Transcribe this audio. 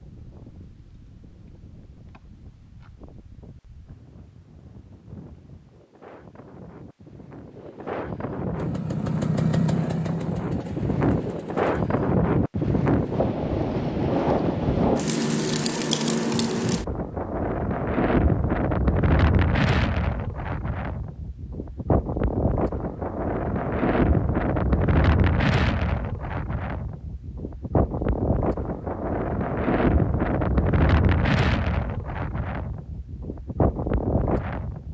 (no speech)